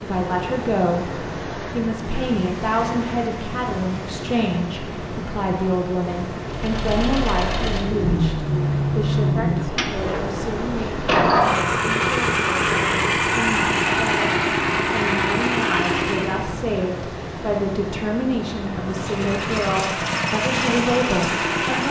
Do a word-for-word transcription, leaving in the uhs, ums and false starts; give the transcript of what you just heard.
If I let her go, you must pay me a thousand head of cattle in exchange, replied the old woman, and when the wife was reached, the shipwrecked sailor was certainly thus saved by the determination of the signature of the